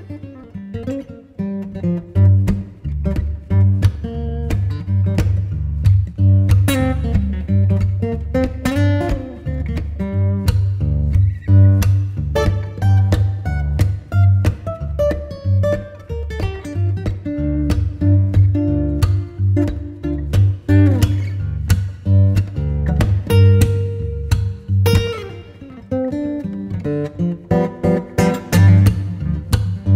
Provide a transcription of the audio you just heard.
(no speech)